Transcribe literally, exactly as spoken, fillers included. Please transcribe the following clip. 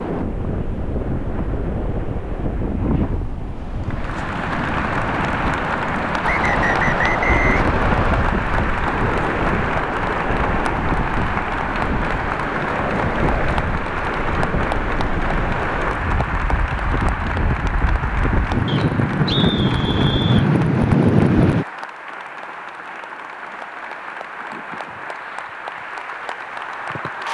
(no speech)